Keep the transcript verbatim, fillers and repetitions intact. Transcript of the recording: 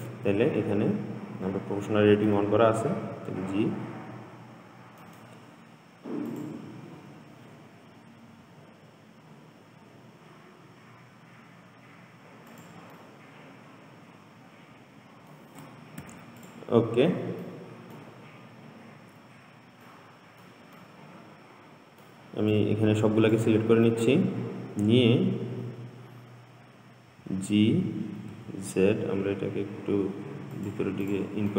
তাহলে এখানে আমরা প্রফেশনাল রেটিং অন করা আছে, তাহলে জি ওকে। আমি এখানে সবগুলোকে সিলেক্ট করে নিচ্ছি, নিয়ে জি জেড আমরা এটাকে একটু ভিতরের দিকে ইন